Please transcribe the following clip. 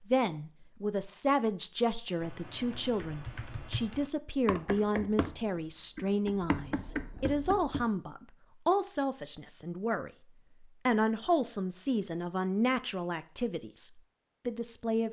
Then, with a savage gesture at the two children, she disappeared beyond Miss Terry's straining eyes. "It is all humbug, all selfishness and worry, an unwholesome season of unnatural activities." The display of